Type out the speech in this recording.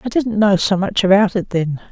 I didn't know so much about it then.